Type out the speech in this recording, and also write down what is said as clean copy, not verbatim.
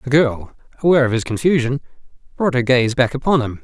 The girl, aware of his confusion, brought her gaze back upon him.